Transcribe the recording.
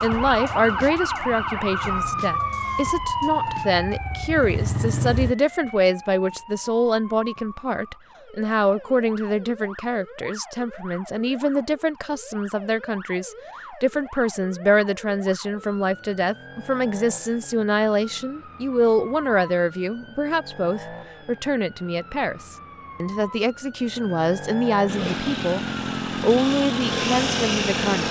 In life, our greatest preoccupation is death. Is it not, then, curious to study the different ways by which the soul and body can part, and how, according to their different characters, temperaments, and even the different customs of their countries, different persons bear the transition from life to death, from existence to annihilation? You will, one or other of you, perhaps both, return it to me at Paris. And that the execution was, in the eyes of the people, only the commencement of the carnival.